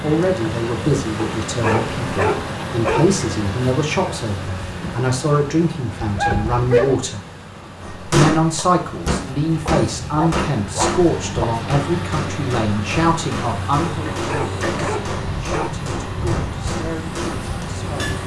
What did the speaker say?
Already they were busy with returning people. In places even there were shops open, and I saw a drinking fountain running water. Men on cycles, lean face, unkempt, scorched along every country lane, shouting of unpolitical